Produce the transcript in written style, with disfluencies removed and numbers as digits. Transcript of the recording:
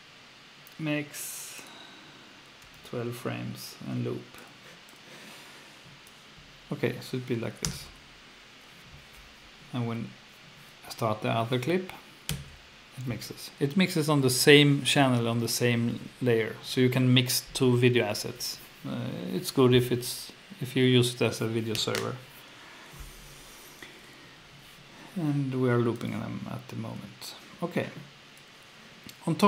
makes 12 frames and loop. Okay, so it'd be like this. And when I start the other clip, it mixes. It mixes on the same channel, on the same layer, so you can mix 2 video assets. It's good if you use it as a video server. And we are looping them at the moment. Okay. On top